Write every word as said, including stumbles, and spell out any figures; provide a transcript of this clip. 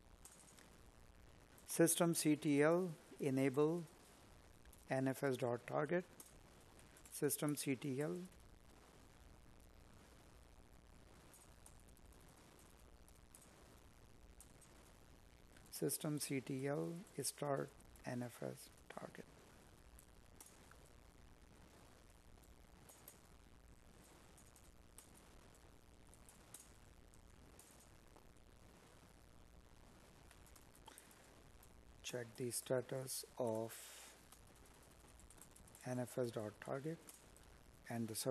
systemctl enable nfs.target, systemctl systemctl start nfs target. Check the status of nfs.target and the